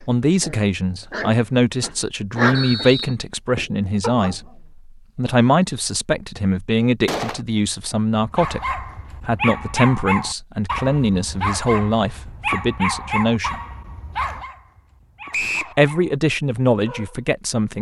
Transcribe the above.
On these occasions, I have noticed such a dreamy, vacant expression in his eyes that I might have suspected him of being addicted to the use of some narcotic, had not the temperance and cleanliness of his whole life forbidden such a notion. Every addition of knowledge you forget something